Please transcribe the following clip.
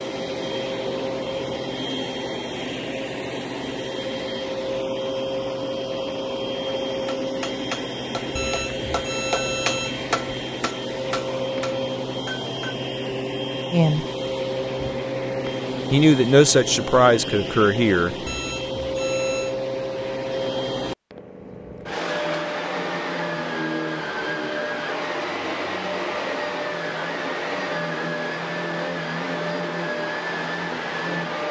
In. He knew that no such surprise could occur here.